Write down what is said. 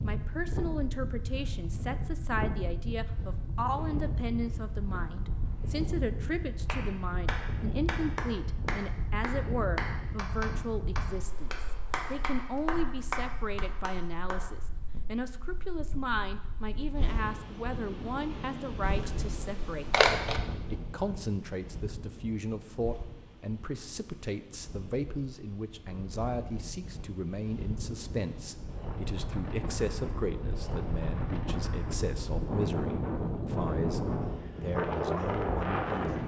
My personal interpretation sets aside the idea of all independence of the mind, since it attributes to the mind an incomplete and, as it were, a virtual existence. They can only be separated by analysis, and a scrupulous mind might even ask whether one has the right to separate them. It concentrates this diffusion of thought and precipitates the vapors in which anxiety seeks to remain in suspense. It is through excess of greatness that man reaches excess of misery. 5. There is no one being.